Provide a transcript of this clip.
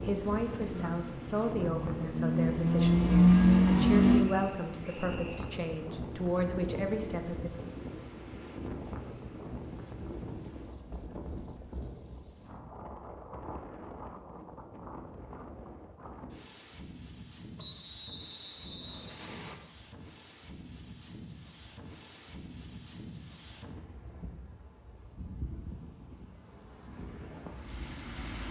His wife herself saw the awkwardness of their position and cheerfully welcomed the purposed change, towards which every step of the